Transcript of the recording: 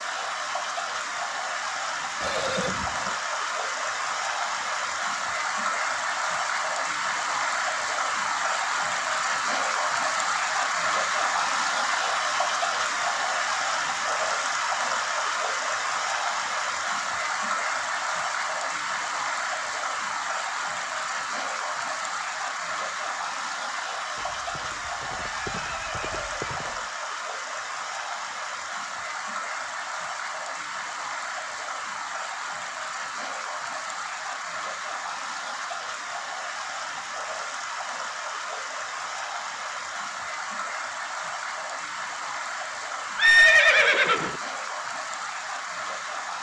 (no speech)